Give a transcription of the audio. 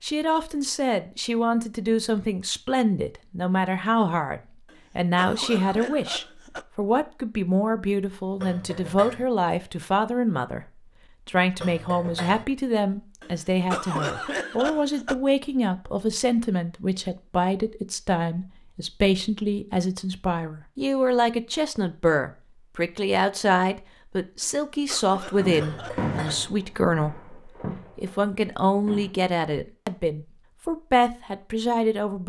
She had often said she wanted to do something splendid, no matter how hard. And now she had her wish. For what could be more beautiful than to devote her life to father and mother, trying to make home as happy to them as they had to her? Or was it the waking up of a sentiment which had bided its time as patiently as its inspirer? You were like a chestnut burr, prickly outside, but silky soft within, and a sweet kernel. If one can only get at it, had been. For Beth had presided over